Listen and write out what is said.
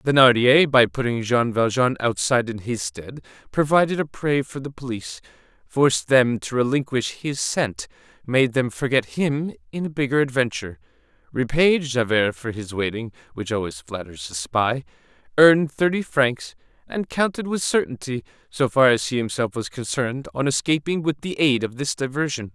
Thénardier, by putting Jean Valjean outside in his stead, provided a prey for the police, forced them to relinquish his scent, made them forget him in a bigger adventure, repaid Javert for his waiting, which always flatters a spy, earned 30 francs, and counted with certainty, so far as he himself was concerned, on escaping with the aid of this diversion.